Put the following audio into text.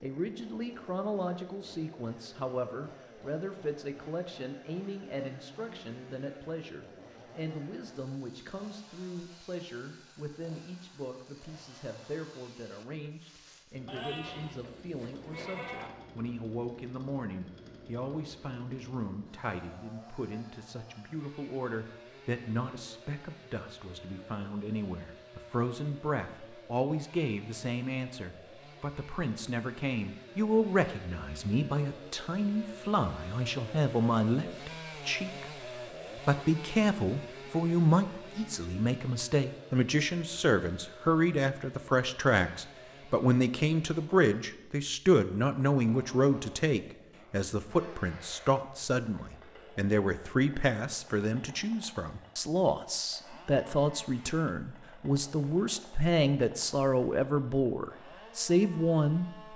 A rigidly chronological sequence, however, rather fits a collection aiming at instruction than at pleasure, and the wisdom which comes through pleasure within each book. The pieces have therefore been arranged in gradations of feeling or subject. When he awoke in the morning, he always found his room tidied and put into such beautiful order that not a speck of dust was to be found anywhere. The frozen breath always gave the same answer, but the prince never came. "You will recognize me by a tiny fly I shall have on my left cheek. But be careful, for you might easily make a mistake." The magician's servants hurried after the fresh tracks, but when they came to the bridge, they stood not knowing which road to take, as the footprints stopped suddenly, and there were 3 paths for them to choose from. Sloths, that thoughts return, was the worst pang that sorrow ever bore, save one